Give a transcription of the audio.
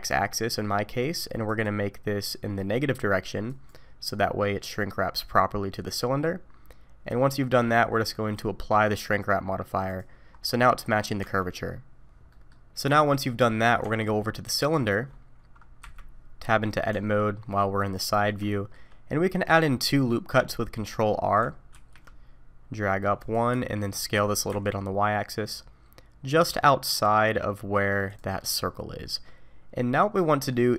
x-axis in my case, and we're going to make this in the negative direction so that way it shrink wraps properly to the cylinder. And once you've done that, we're just going to apply the shrink wrap modifier. So now it's matching the curvature. So now once you've done that, we're going to go over to the cylinder, tab into edit mode while we're in the side view, and we can add in 2 loop cuts with Control R. Drag up one and then scale this a little bit on the y-axis, just outside of where that circle is. And now what we want to do